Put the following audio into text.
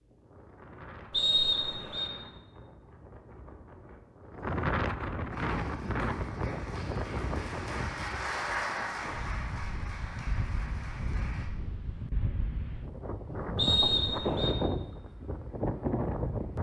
(no speech)